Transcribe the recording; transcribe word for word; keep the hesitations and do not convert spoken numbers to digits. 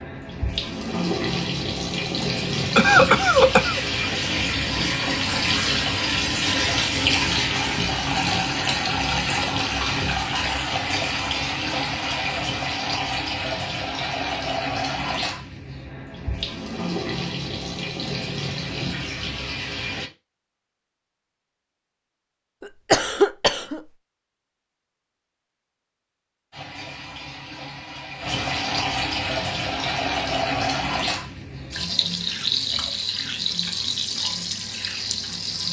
(no speech)